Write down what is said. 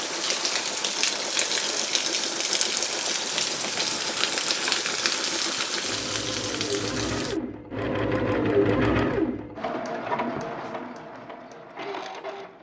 (no speech)